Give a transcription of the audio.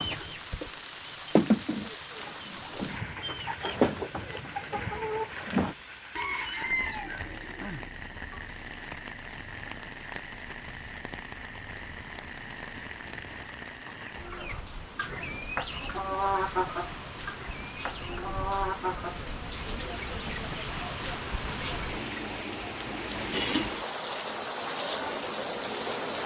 (no speech)